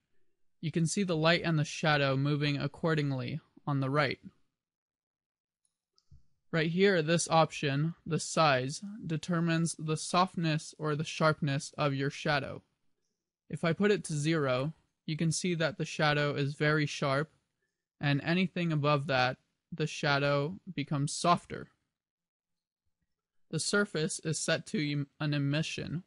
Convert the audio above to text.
You can see the light and the shadow moving accordingly on the right. Right here, this option, the size, determines the softness or the sharpness of your shadow. If I put it to 0, you can see that the shadow is very sharp, and anything above that, the shadow becomes softer. The surface is set to an emission,